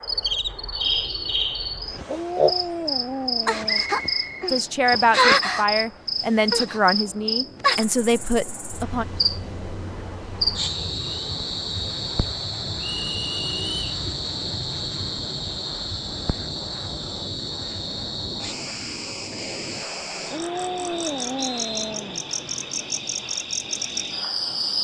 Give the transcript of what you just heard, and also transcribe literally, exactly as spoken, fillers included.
This chair about towards the fire, and then took her on his knee, and so they put upon...